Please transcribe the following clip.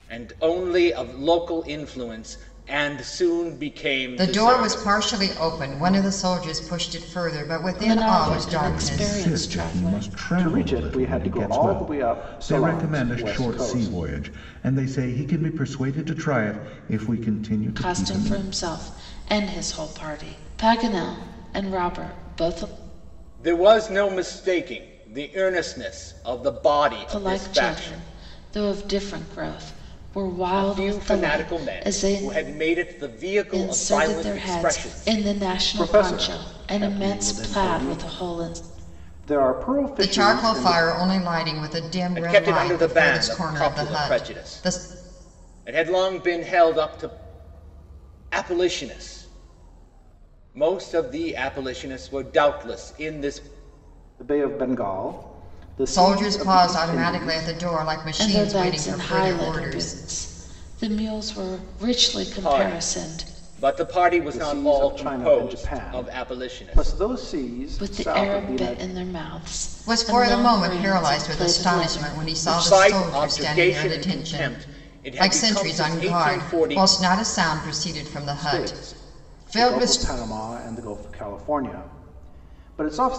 and only of local influence, and soon became The door was partially open. One of the soldiers pushed it further, but within all was darkness. To reach it, we had to go all the way up. They recommend a short sea voyage, and they say he can be persuaded to try it if we continue to cost him for himself and his whole party. Paganel and Robert both. There was no mistaking the earnestness of the body of this faction, though of different growth, were wild with fanatical men as they who had made it the vehicle of violent their heads in the national poncho, an immense plaid with a hole in. There are pearl fishes. The charcoal fire only lighting with a dim red light under the furthest corner of the hut. It had long been held up to abolitionists. Most of the abolitionists were doubtless in this. The Bay of Bengal. The soldiers paused automatically at the door like machines waiting for further orders. The mules were richly caparisoned. But the party was not all composed of abolitionists. Plus those seas with the Arab bit in their mouths. Was for the moment paralyzed with astonishment when he saw the soldiers standing there at attention, like sentries on guard, whilst not a sound proceeded from the hut. Filled with Panama and the Gulf of California. But it's off